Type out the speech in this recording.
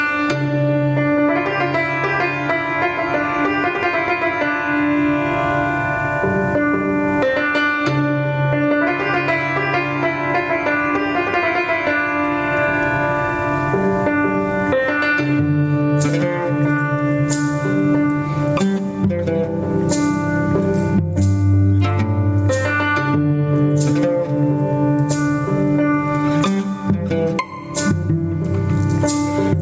(no speech)